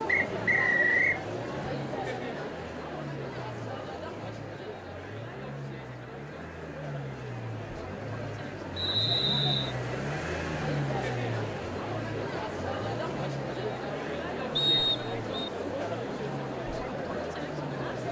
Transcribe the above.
(no speech)